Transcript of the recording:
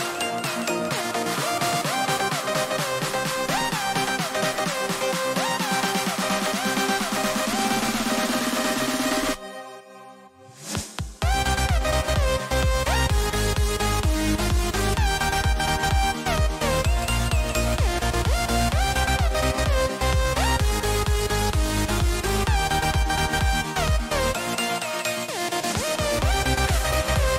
(no speech)